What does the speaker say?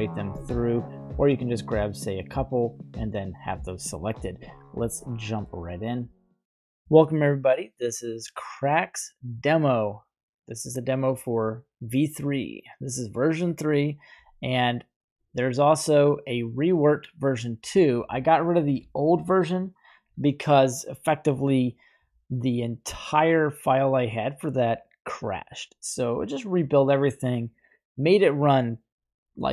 them through, or you can just grab, say, a couple and then have those selected. Let's jump right in. Welcome everybody, this is Crack's demo. This is a demo for V3. This is version 3, and there's also a reworked version 2. I got rid of the old version because effectively the entire file I had for that crashed. So it just rebuilt everything, made it run